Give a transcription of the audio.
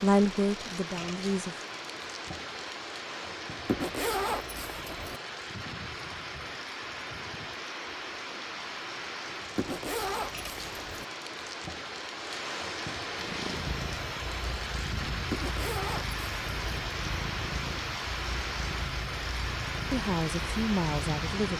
Line with the boundaries of the house a few miles out of Liverpool.